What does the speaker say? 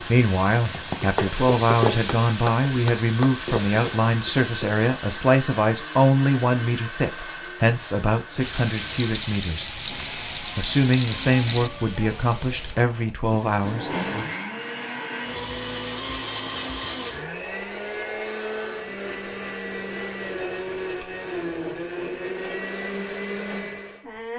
Meanwhile, after 12 hours had gone by, we had removed from the outlined surface area a slice of ice only 1 meter thick, hence about 600 cubic meters. Assuming the same work would be accomplished every 12 hours,